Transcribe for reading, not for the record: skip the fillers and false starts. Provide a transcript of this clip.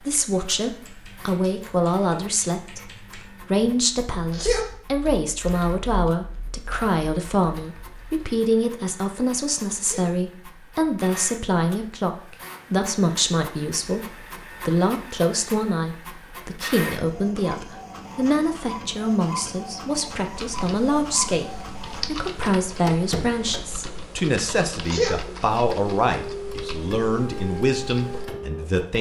This watcher, awake while all others slept, ranged the palace and raised from hour to hour the cry of the farmer, repeating it as often as was necessary, and thus applying a clock. Thus much might be useful. The lark closed one eye, the king opened the other. The manufacture of monsters was practiced on a large scale and comprised various branches. To necessity doth bow aright is learned in wisdom, and the thing